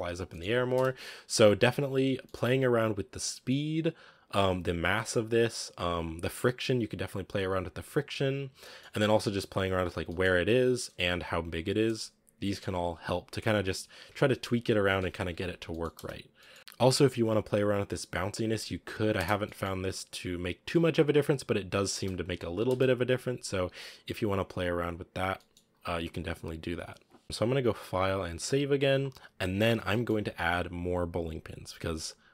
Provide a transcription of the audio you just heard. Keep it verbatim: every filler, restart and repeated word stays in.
flies up in the air more. So definitely playing around with the speed, um, the mass of this, um, the friction, you could definitely play around with the friction, and then also just playing around with like where it is and how big it is. These can all help to kind of just try to tweak it around and kind of get it to work right. Also, if you want to play around with this bounciness, you could. I haven't found this to make too much of a difference, but it does seem to make a little bit of a difference. So if you want to play around with that, uh, you can definitely do that. So I'm going to go File and Save again, and then I'm going to add more bowling pins because